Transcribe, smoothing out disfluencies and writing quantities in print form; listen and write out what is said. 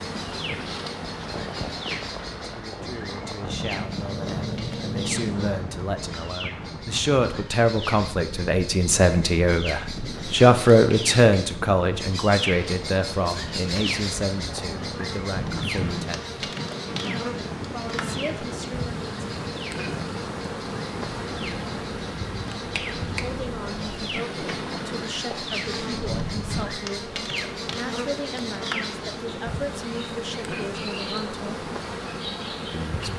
And they soon learned to let him alone. The short but terrible conflict of 1870 over, Joffre returned to college and graduated therefrom in 1872 with the rank of full lieutenant. Holding on to the ship of the Longboard consulted, naturally imagines that his efforts move the ship towards Levanto.